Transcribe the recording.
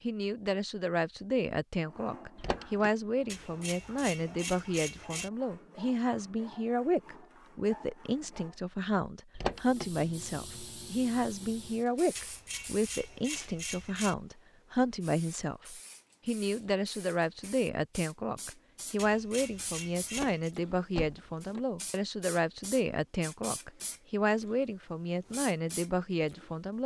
He knew that I should arrive today at 10 o'clock. He was waiting for me at 9 at the Barrière de Fontainebleau. He has been here a week, with the instinct of a hound, hunting by himself. He has been here a week, with the instinct of a hound, hunting by himself. He knew that I should arrive today at 10 o'clock. He was waiting for me at 9 at the Barrière de Fontainebleau. That I should arrive today at 10 o'clock. He was waiting for me at 9 at the Barrière de Fontainebleau.